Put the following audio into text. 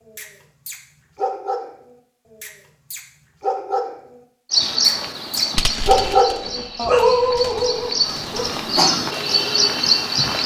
(no speech)